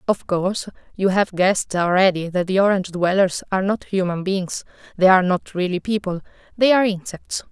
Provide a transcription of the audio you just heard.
Of course, you have guessed already that the orange dwellers are not human beings. They are not really people. They are insects.